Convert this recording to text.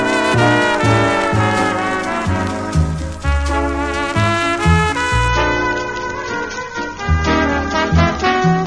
(no speech)